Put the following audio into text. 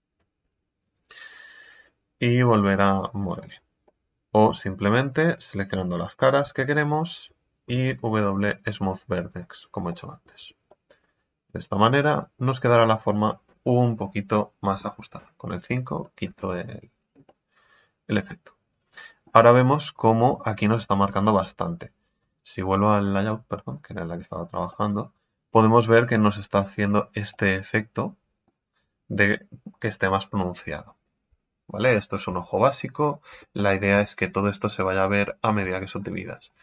Y volver a mueble. O simplemente seleccionando las caras que queremos y W Smooth Vertex, como he hecho antes. De esta manera nos quedará la forma un poquito más ajustada. Con el 5 quito el efecto. Ahora vemos cómo aquí nos está marcando bastante. Si vuelvo al layout, perdón, que era la que estaba trabajando, podemos ver que nos está haciendo este efecto de que esté más pronunciado. ¿Vale? Esto es un ojo básico. La idea es que todo esto se vaya a ver a medida que subdividas.